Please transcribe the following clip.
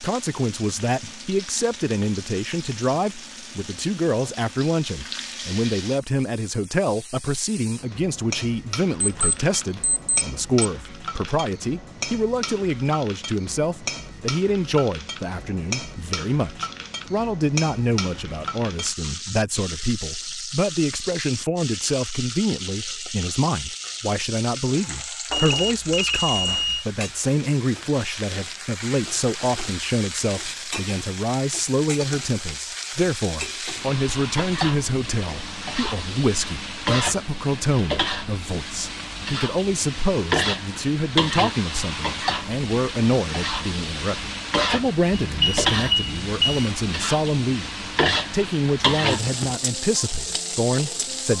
Consequence was that he accepted an invitation to drive with the two girls after luncheon, and when they left him at his hotel, a proceeding against which he vehemently protested on the score of propriety, he reluctantly acknowledged to himself that he had enjoyed the afternoon very much. Ronald did not know much about artists and that sort of people, but the expression formed itself conveniently in his mind. "Why should I not believe you?" Her voice was calm, but that same angry flush that had of late so often shown itself began to rise slowly at her temples. Therefore, on his return to his hotel, he ordered whiskey in a sepulchral tone of voice. He could only suppose that the two had been talking of something and were annoyed at being interrupted. Triple-branded and Schenectady were elements in the solemn league, taking which Ronald had not anticipated. "Thorne," said